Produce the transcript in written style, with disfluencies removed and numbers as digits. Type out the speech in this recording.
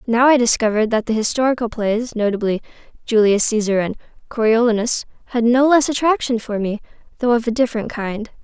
Now I discovered that the historical plays, notably Julius Caesar and Coriolanus, had no less attraction for me, though of a different kind.